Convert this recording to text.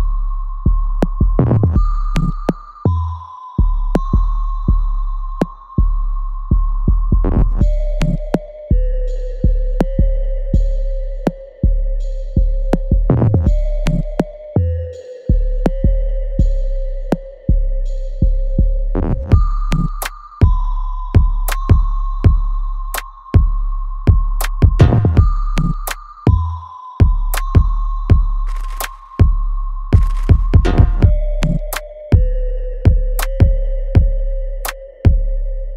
(no speech)